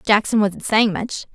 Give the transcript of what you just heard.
Jackson wasn't saying much.